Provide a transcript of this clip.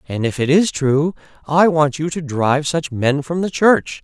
And if it is true, I want you to drive such men from the church.